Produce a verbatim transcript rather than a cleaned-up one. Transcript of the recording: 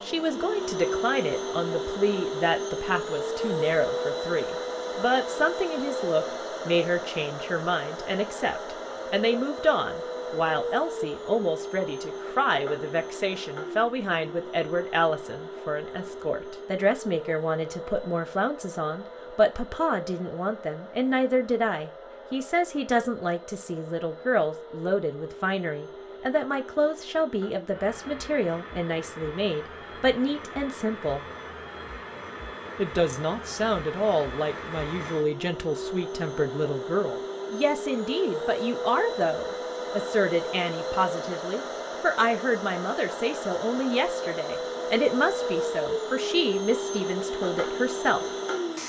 She was going to decline it on the plea that the path was too narrow for three, but something in his look made her change her mind and accept, and they moved on, while Elsie, almost ready to cry with vexation, fell behind with Edward Allison for an escort. The dressmaker wanted to put more flounces on, but Papa didn't want them, and neither did I. He says he doesn't like to see little girls loaded with finery, and that my clothes shall be of the best material and nicely made, but neat and simple. It does not sound at all like my usually gentle, sweet-tempered little girl. Yes, indeed, but you are, though, asserted Annie positively, for I heard my mother say so only yesterday, and it must be so, for she, Miss Stevens, told it herself.